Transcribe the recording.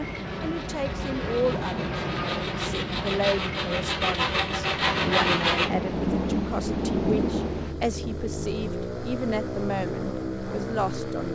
and he takes in all others, except the lady correspondents, the young man added with a jocosity which, as he perceived even at the moment, was lost on